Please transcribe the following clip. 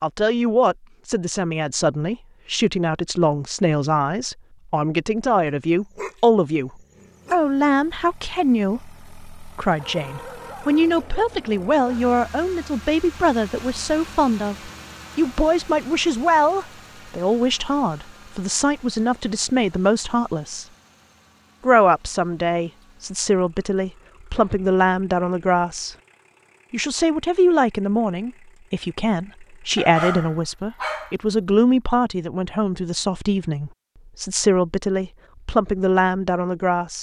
"I'll tell you what," said the Psammead suddenly, shooting out its long snail's eyes. "I'm getting tired of you. All of you." "Oh, Lamb, how can you?" cried Jane, "when you know perfectly well you're our own little baby brother that we're so fond of." "You boys might wish as well." They all wished hard, for the sight was enough to dismay the most heartless. "Grow up some day," said Cyril bitterly, plumping the lamb down on the grass. "You shall say whatever you like in the morning, if you can," she added in a whisper. It was a gloomy party that went home through the soft evening, said Cyril bitterly, plumping the lamb down on the grass.